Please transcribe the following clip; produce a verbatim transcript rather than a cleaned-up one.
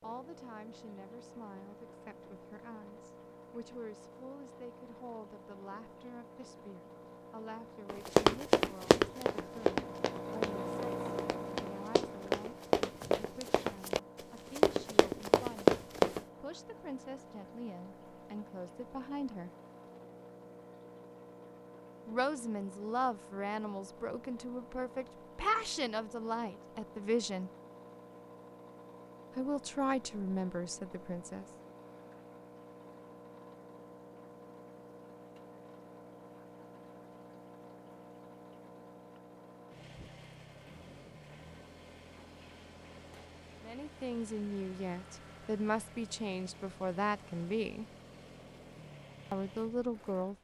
All the time she never smiled except with her eyes, which were as full as they could hold of the laughter of the spirit, a laughter which in this world is never heard, only sexy, the eyes are light and quick shining, a thin shield in flight. Pushed the princess gently in, and closed it behind her. Rosamond's love for animals broke into a perfect passion of delight at the vision. "I will try to remember," said the princess. Many things in you yet that must be changed before that can be. The little girl